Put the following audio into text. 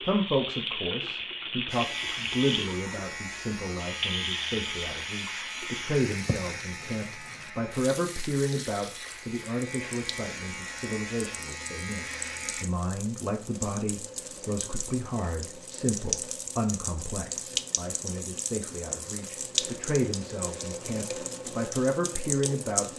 Some folks, of course, who talk glibly about the simple life when it is patriarchy, betray themselves in camp by forever peering about for the artificial excitement of civilization which they miss. The mind, like the body, grows quickly hard, simple, uncomplex. Life when it is safely out of reach, betray themselves in camp by forever peering about